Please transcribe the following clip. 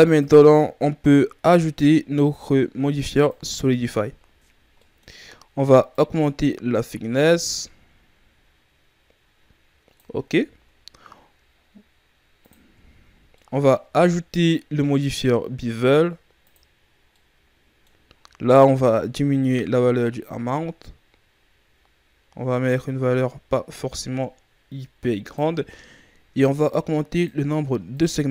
Maintenant, on peut ajouter notre modifier Solidify. On va augmenter la thickness. OK. On va ajouter le modifier Bevel. Là, on va diminuer la valeur du amount. On va mettre une valeur pas forcément hyper grande. Et on va augmenter le nombre de segments.